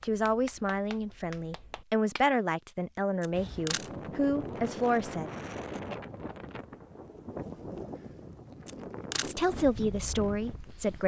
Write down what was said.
She was always smiling and friendly, and was better liked than Elinor Mayhew, who, as Flora said, "Tell Sylvia the story," said